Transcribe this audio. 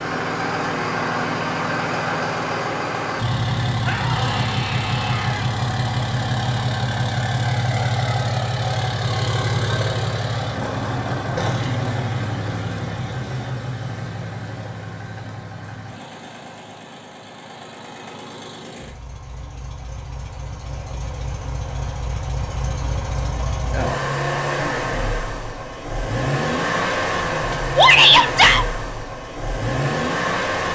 What are you doing?